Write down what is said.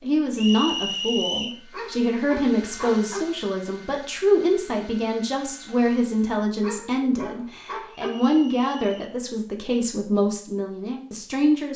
He was not a fool. She had heard him expose socialism, but true insight began just where his intelligence ended, and one gathered that this was the case with most millionaires. Strangers